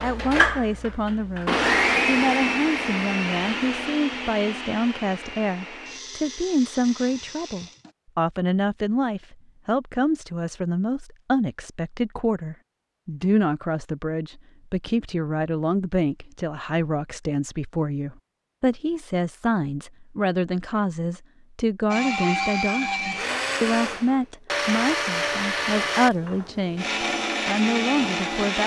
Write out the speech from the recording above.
At one place upon the road, he met a handsome young man who seemed by his downcast air to be in some great trouble. Often enough in life, help comes to us from the most unexpected quarter. Do not cross the bridge, but keep to your right along the bank till a high rock stands before you. But he says signs, rather than causes, to guard against idolatry. The last met, my husband has utterly changed. I'm no longer the poor